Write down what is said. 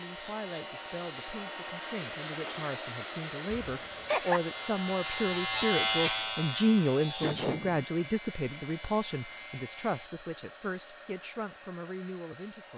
evening twilight dispelled the painful constraint under which Marston had seemed to labor, or that some more purely spiritual and genial influence had gradually dissipated the repulsion and distrust with which at first he had shrunk from a renewal of intercourse.